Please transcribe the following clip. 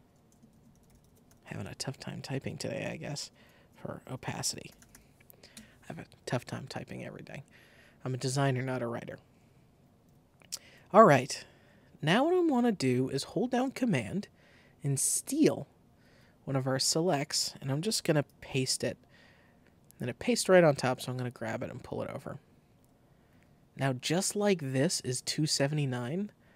Having a tough time typing today, I guess, for opacity. I have a tough time typing every day. I'm a designer, not a writer. All right. Now what I want to do is hold down Command and steal one of our selects, and I'm just going to paste it. And it pastes right on top, so I'm going to grab it and pull it over. Now, just like this is 279,